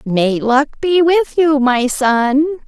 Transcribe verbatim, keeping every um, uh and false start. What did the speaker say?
May luck be with you, my son.